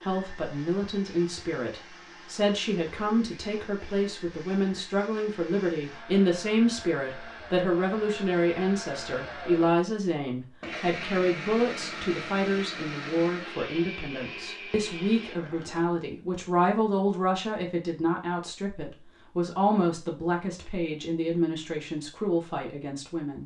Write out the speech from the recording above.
health but militant in spirit, said she had come to take her place with the women struggling for liberty in the same spirit that her revolutionary ancestor, Eliza Zane, had carried bullets to the fighters in the war for independence. This week of brutality, which rivaled old Russia if it did not outstrip it, was almost the blackest page in the administration's cruel fight against women.